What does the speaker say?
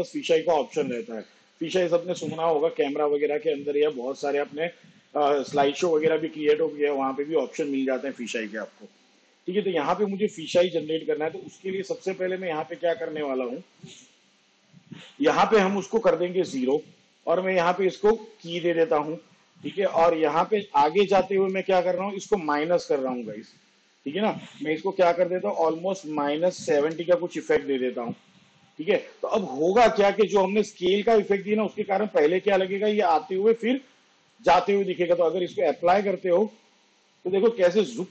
Fisheye का option रहता है। फिशआई सबने सुना होगा, कैमरा वगैरह के अंदर या बहुत सारे अपने स्लाइड शो वगैरह भी क्रिएट हो गया, वहां पे भी ऑप्शन मिल जाते हैं फिशआई के आपको। ठीक है, तो यहाँ पे मुझे फिशआई जनरेट करना है, तो उसके लिए सबसे पहले मैं यहाँ पे क्या करने वाला हूँ, यहाँ पे हम उसको कर देंगे 0 और मैं यहाँ पे इसको की दे देता हूँ। ठीक है, और यहाँ पे आगे जाते हुए मैं क्या कर रहा हूँ, इसको माइनस कर रहा हूँ गाइस। ठीक है ना, मैं इसको क्या कर देता हूँ, ऑलमोस्ट -70 का कुछ इफेक्ट दे देता हूँ। ठीक है, तो अब होगा क्या कि जो हमने स्केल का इफेक्ट दिया ना, उसके कारण पहले क्या लगेगा, ये आते हुए फिर जाते हुए दिखेगा। तो अगर इसको अप्लाई करते हो तो देखो कैसे